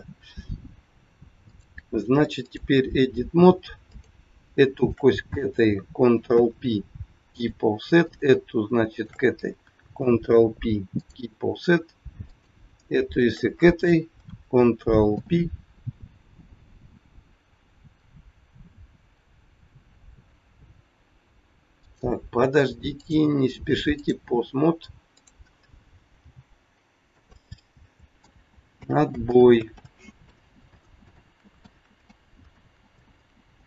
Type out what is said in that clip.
Значит, теперь Edit Mode. Эту кость к этой Ctrl-P Keep Offset. Эту, значит, к этой Ctrl-P Keep Offset. Эту, если к этой Ctrl-P. Так, подождите, не спешите, постмод. Отбой.